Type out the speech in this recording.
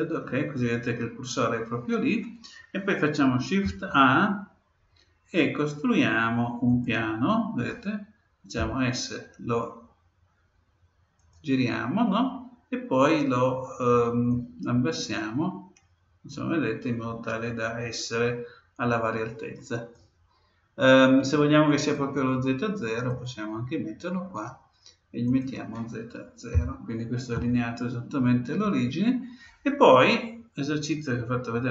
Ok, così vedete che il cursore è proprio lì, e poi facciamo Shift A e costruiamo un piano, vedete? Facciamo S, lo giriamo, no? E poi lo abbassiamo, insomma, vedete, in modo tale da essere alla varia altezza. Se vogliamo che sia proprio lo Z0, possiamo anche metterlo qua e gli mettiamo Z0, quindi questo è allineato esattamente all'origine. E poi, esercizio che ho fatto vedere